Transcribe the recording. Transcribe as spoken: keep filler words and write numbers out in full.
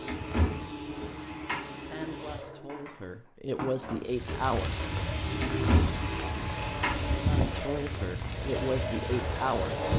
Santa Claus told her it was the eighth hour. Santa Claus told her it was the eighth hour.